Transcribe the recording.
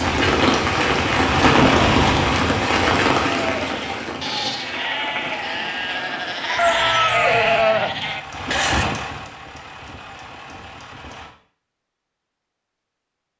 (no speech)